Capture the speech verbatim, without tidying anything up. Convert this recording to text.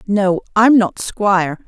No, I'm not Squire.